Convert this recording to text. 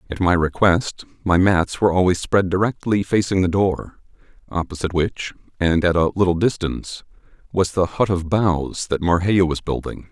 At my request, my mats were always spread directly facing the door, opposite which, and at a little distance, was the hut of boughs that Marheya was building.